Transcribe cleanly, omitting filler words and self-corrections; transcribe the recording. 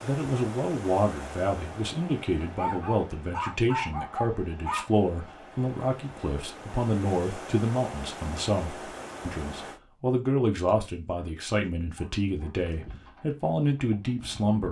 that it was a well-watered valley was indicated by the wealth of vegetation that carpeted its floor from the rocky cliffs upon the north to the mountains on the south. While the girl, exhausted by the excitement and fatigue of the day, had fallen into a deep slumber